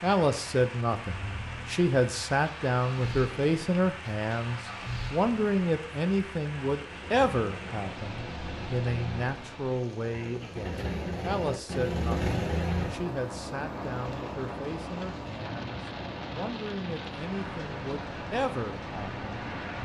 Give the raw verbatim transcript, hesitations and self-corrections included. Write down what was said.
Alice said nothing. She had sat down with her face in her hands, wondering if anything would ever happen in a natural way again. Alice said nothing. She had sat down with her face in her hands, wondering if anything would ever happen